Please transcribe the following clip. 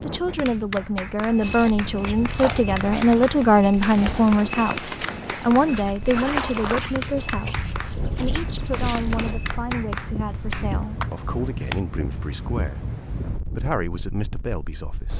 The children of the Wickmaker and the Burning children played together in a little garden behind the former's house. And one day they went into the Wickmaker's house, and each put on one of the fine wigs he had for sale. I've called again in Bloomsbury Square, but Harry was at Mr. Belby's office.